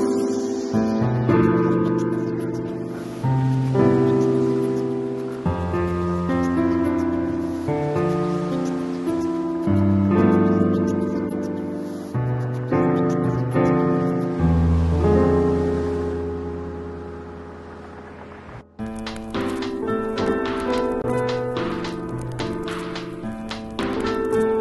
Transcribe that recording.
(no speech)